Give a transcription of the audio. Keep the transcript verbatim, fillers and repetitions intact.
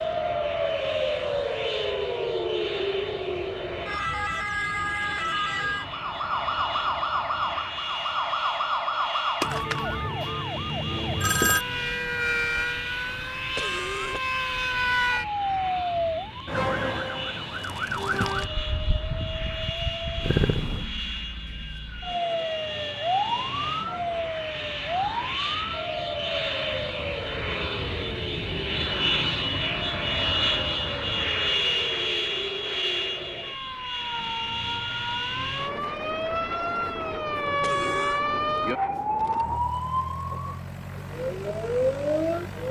(no speech)